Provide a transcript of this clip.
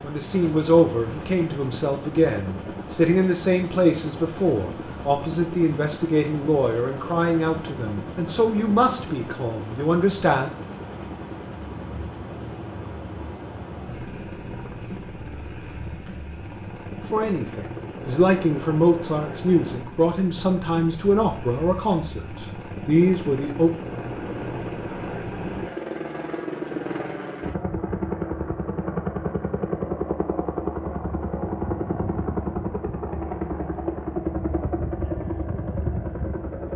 When the scene was over, he came to himself again, sitting in the same place as before, opposite the investigating lawyer, and crying out to them, "And so you must be calm, you understand?" For anything. His liking for Mozart's music brought him sometimes to an opera or a concert. These were the